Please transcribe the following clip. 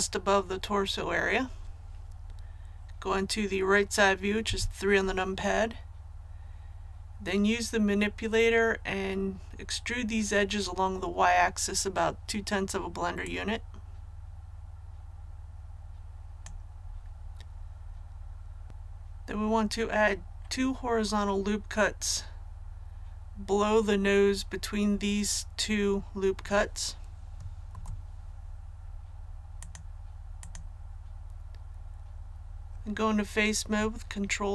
just above the torso area. Go into the right side view, which is 3 on the numpad. Then use the manipulator and extrude these edges along the y-axis about 2/10 of a blender unit. Then we want to add 2 horizontal loop cuts below the nose between these 2 loop cuts. And go into face mode with Control